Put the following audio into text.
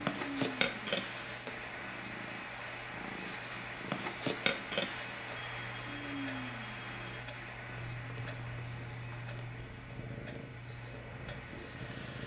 (no speech)